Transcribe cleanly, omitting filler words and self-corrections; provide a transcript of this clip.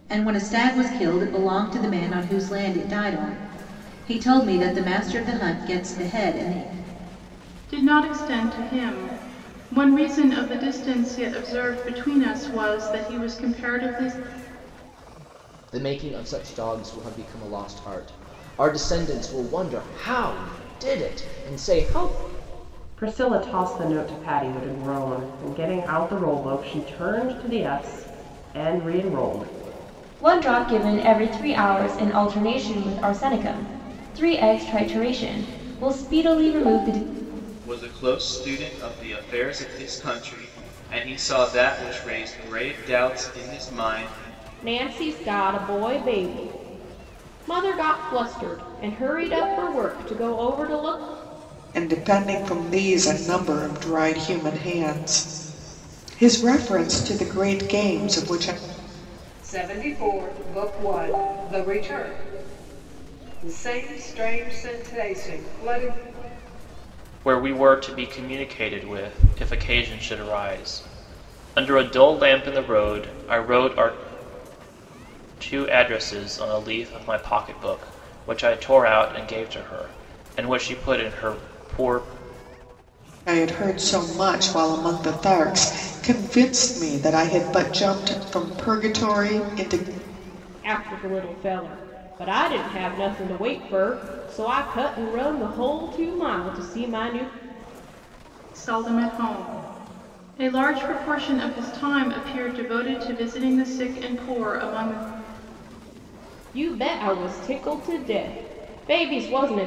And when a stag was killed, it belonged to the man on whose land it died on. He told me that the master of the hunt gets the head, and it did not extend to him. One reason of the distance yet observed between us was that he was comparatively... The making of such dogs will have become a lost art. Our descendants will wonder how we did it, and say, how... Priscilla tossed the note to Patty with a groan, and getting out the roll book, she turned to the S and re-enrolled. 1 drop given every 3 hours in alternation with arsenicum. 3 eggs trituration will speedily remove the... Was a close student of the affairs of his country, and he saw that which raised grave doubts in his mind. Nancy's got a boy baby. Mother got flustered and hurried up for work to go over to look. And depending from these a number of dried human hands. His reference to the great games of which 74, Book 1, The Return. The same strange sensation flooded where we were to be communicated with if occasion should arise. Under a dull lamp in the road, I wrote our 2 addresses on a leaf of my pocketbook, which I tore out and gave to her, and which she put in her poor... I had heard so much while among the Tharks convinced me that I had but jumped from purgatory into... After the little feller, but I didn't have nothing to wait for, so I cut and run the whole 2 miles to see my new... Seldom at home. A large proportion of his time appeared devoted to visiting the sick and poor among the... You bet I was tickled to death. Babies wasn't